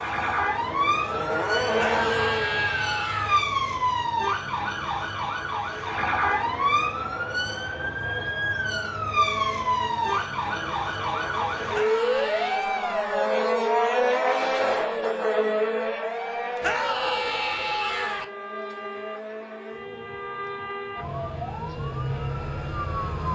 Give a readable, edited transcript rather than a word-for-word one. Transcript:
(no speech)